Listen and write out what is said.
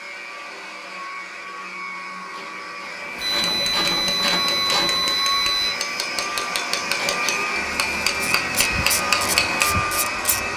(no speech)